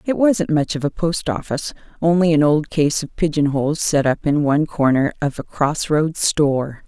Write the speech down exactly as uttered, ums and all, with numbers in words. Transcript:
It wasn't much of a post office, only an old case of pigeonholes set up in one corner of a crossroads store.